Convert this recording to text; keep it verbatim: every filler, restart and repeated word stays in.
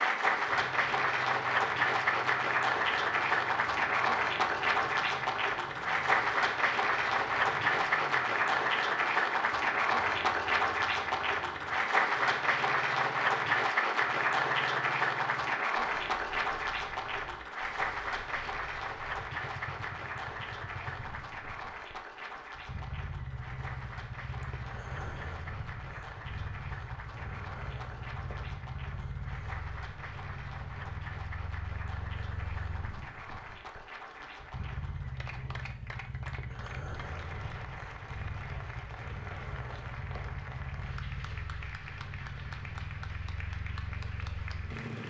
(no speech)